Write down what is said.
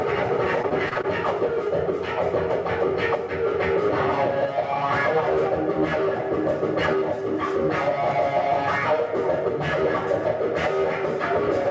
(no speech)